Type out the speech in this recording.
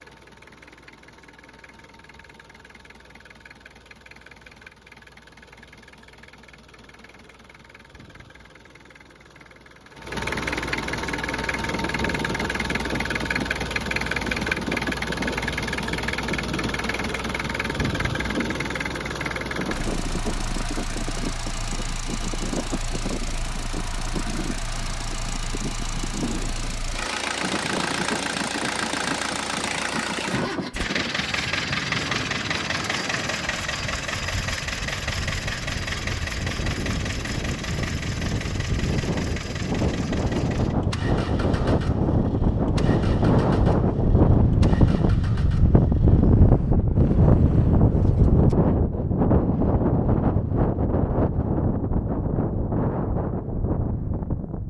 (no speech)